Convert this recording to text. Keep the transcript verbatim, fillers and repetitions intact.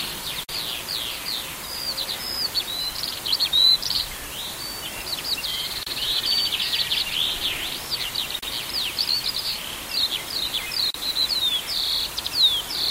(no speech)